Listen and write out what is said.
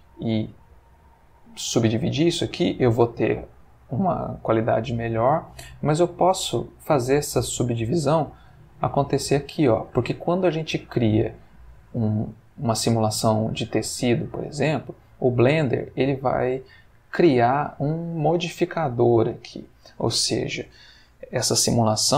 e subdividir isso aqui, eu vou ter uma qualidade melhor, mas eu posso fazer essa subdivisão acontecer aqui, ó, porque quando a gente cria uma simulação de tecido, por exemplo, o Blender ele vai criar um modificador aqui, ou seja, essa simulação